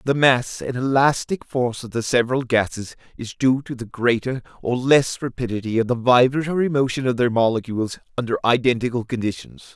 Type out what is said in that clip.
The mass and elastic force of the several gases is due to the greater or less rapidity of the vibratory motion of their molecules under identical conditions.